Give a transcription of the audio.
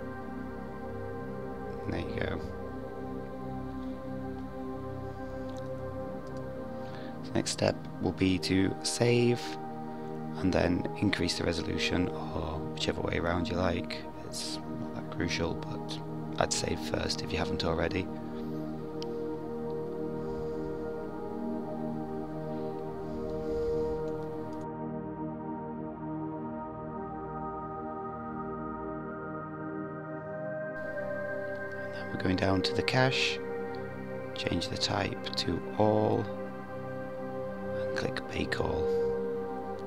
There you go. So next step will be to save and then increase the resolution, or whichever way around you like. It's not that crucial, but I'd save first if you haven't already. We're going down to the cache, change the type to all, and click Bake All.